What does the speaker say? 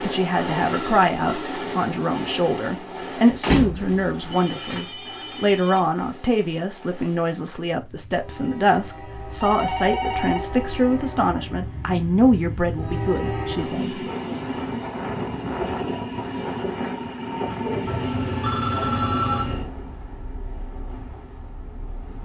but she had to have her cry out on Jerome's shoulder, and it soothed her nerves wonderfully. Later on, Octavia, slipping noiselessly up the steps in the dusk, saw a sight that transfixed her with astonishment. "I know your bread will be good," she said.